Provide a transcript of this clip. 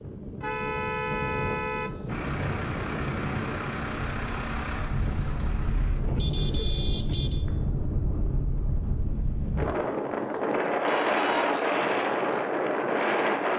(no speech)